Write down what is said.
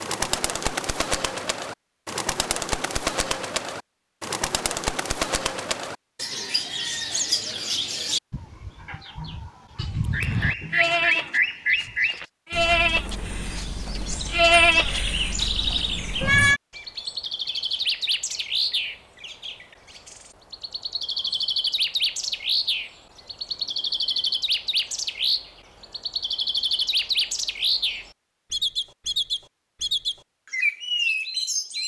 (no speech)